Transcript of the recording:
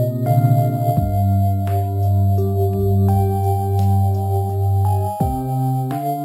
(no speech)